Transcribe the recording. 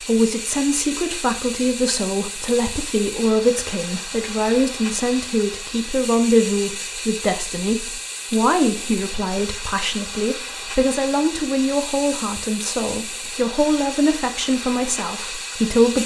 or was it some secret faculty of the soul, telepathy, or of its kin, that roused and sent her to keep her rendezvous with destiny? Why, he replied passionately, because I long to win your whole heart and soul, your whole love and affection for myself. He told the